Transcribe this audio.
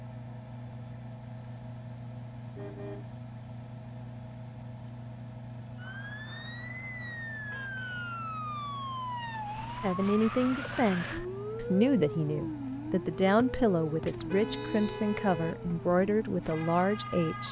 Haven't anything to spend. Knew that he knew that the down pillow with its rich crimson cover embroidered with a large H